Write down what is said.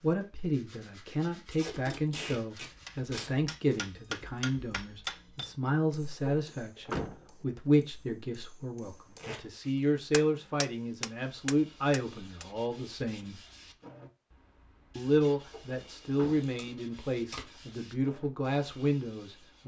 What a pity that I cannot take back and show, as a thanksgiving to the kind donors, the smiles of satisfaction with which their gifts were welcomed. But to see your sailors fighting is an absolute eye-opener all the same. Little that still remained in place of the beautiful glass windows